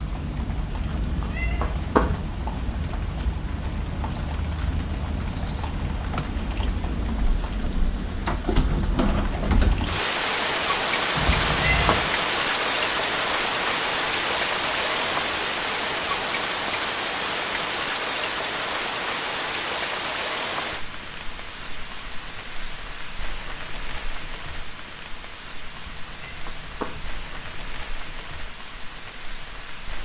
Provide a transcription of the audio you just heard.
(no speech)